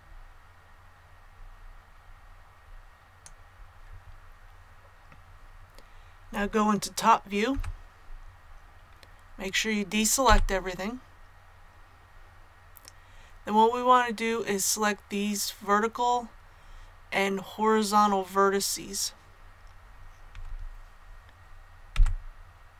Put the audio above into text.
Now go into top view. Make sure you deselect everything. Then what we want to do is select these vertical and horizontal vertices.